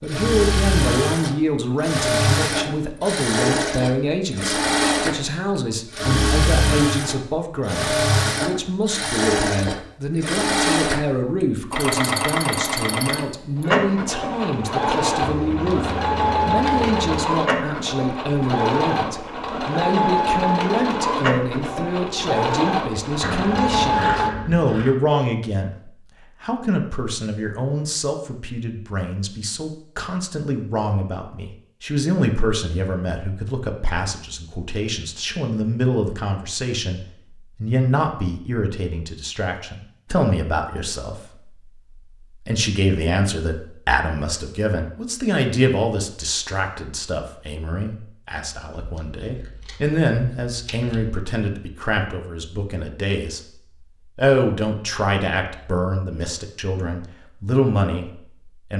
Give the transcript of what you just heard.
But here again the land yields rent in connection with other rent-bearing agents, such as houses and other agents above ground, which must be repaired. The neglect to repair a roof causes damage to amount many times the cost of a new roof. Many agents not actually owning a rent may become rent earning through a change in business conditions. No, you're wrong again. How can a person of your own self-reputed brains be so constantly wrong about me? She was the only person he ever met who could look up passages and quotations to show him in the middle of the conversation and yet not be irritating to distraction. Tell me about yourself. And she gave the answer that Adam must have given. What's the idea of all this distracted stuff, Amory? Asked Alec one day. And then, as Amory pretended to be cramped over his book in a daze, oh, don't try to act Byrne, the mystic children. Little money,